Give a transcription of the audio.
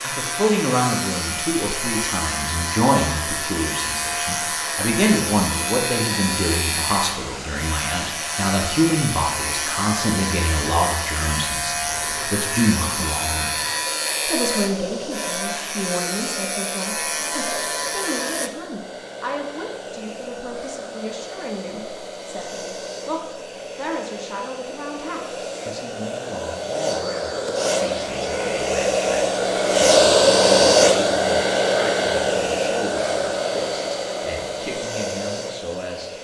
After floating around the room 2 or 3 times, enjoying the peculiar sensation, I began to wonder what they had been doing at the hospital during my absence. Now, the human body is constantly getting a lot of germs which do not belong there. That was when gatekeepers warned me such as that. I whipped you for the purpose of reassuring you, said he. Look, there is your shadow with the round hat.